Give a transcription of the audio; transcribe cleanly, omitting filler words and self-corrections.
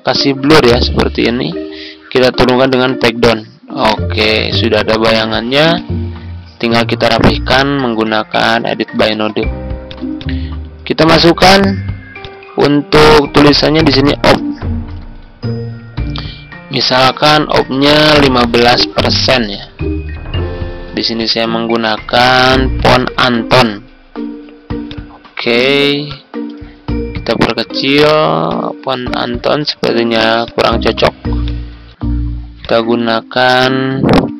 kasih blur ya, seperti ini. Kita turunkan dengan background. Oke, sudah ada bayangannya. Tinggal kita rapihkan menggunakan edit by node. Kita masukkan untuk tulisannya di sini op. Misalkan opnya 15% ya. Di sini saya menggunakan font Anton. Oke, kita perkecil font Anton, sepertinya kurang cocok. Kita gunakan